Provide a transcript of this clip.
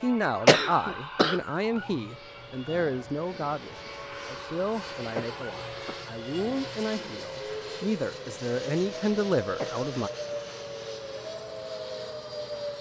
See now that even I am he, and there is no God with me. I kill and I make alive. I wound and I heal. Neither is there any can deliver out of my